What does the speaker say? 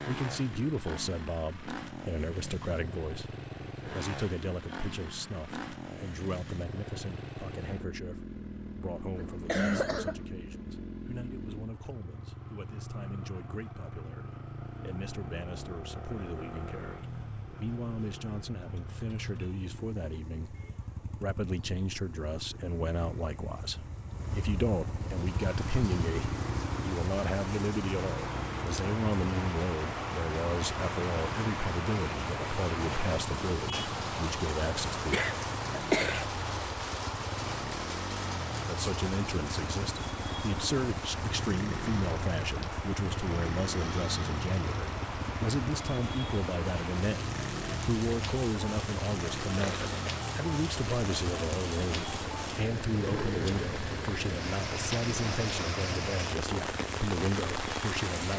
"We can see beautiful," said Bob, in an aristocratic voice, as he took a delicate pinch of snuff, and drew out the magnificent pocket handkerchief brought home from the desk for such occasions. Tonight it was one of Coleman's, who at this time enjoyed great popularity, and Mr. Bannister supported the leading character. Meanwhile, Miss Johnson, having finished her duties for that evening, rapidly changed her dress and went out likewise. "If you don't, and we've got to pinion ye, you will not have the liberty at all." As they were on the main road, there was, after all, every probability that the party would pass the bridge, which gave access to it. That such an entrance existed. The absurd extreme of female fashion, which was to wear muslin dresses in January, was at this time equal by that of the men, who wore clothes enough in August to melt them. Having reached the privacy of her own room, Anne threw open the window, for she had not the slightest intention of going to bed just yet. From the window, for she had not